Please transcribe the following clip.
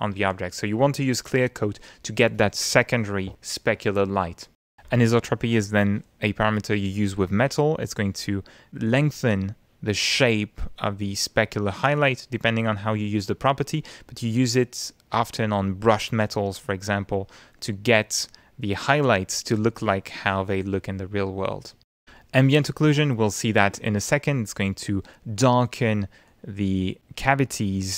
on the object. So you want to use clear coat to get that secondary specular light. Anisotropy is then a parameter you use with metal. It's going to lengthen the shape of the specular highlight depending on how you use the property, but you use it often on brushed metals, for example, to get the highlights to look like how they look in the real world. Ambient occlusion, we'll see that in a second. It's going to darken the cavities